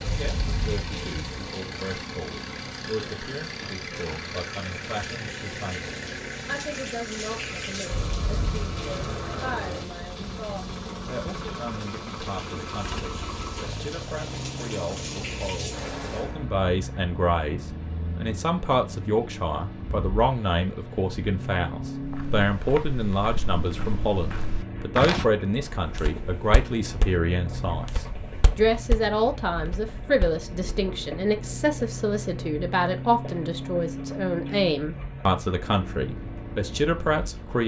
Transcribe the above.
Yeah. The key is simple threshold. Rules appear to be cool, but finding a passion is defining. I think it does not have a limit. It's simply high my own thought. Also, different parts of the country. Shilafrans, Creole, or Coral, Dalton Bays and Greys, and in some parts of Yorkshire by the wrong name of Corsican fowls. They are imported in large numbers from Holland, but those bred in this country are greatly superior in size. Dress is at all times a frivolous distinction, and excessive solicitude about it often destroys its own aim. Parts of the country. Chitterprats, Creole